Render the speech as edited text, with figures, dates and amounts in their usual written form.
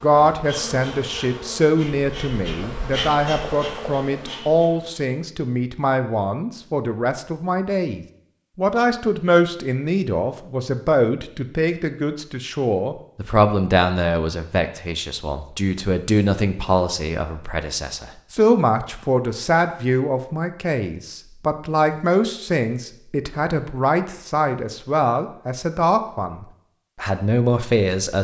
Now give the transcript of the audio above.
God has sent a ship so near to me that I have got from it all things to meet my wants for the rest of my days. What I stood most in need of was a boat to take the goods to shore. The problem down there was a vexatious one, due to a do-nothing policy of a predecessor. So much for the sad view of my case. But like most things, it had a bright side as well as a dark one. Had no more fears as